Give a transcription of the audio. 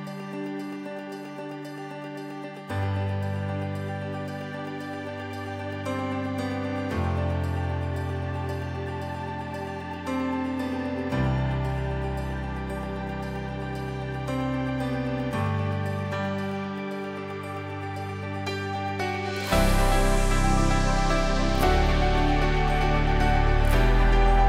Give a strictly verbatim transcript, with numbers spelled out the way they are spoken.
(no speech)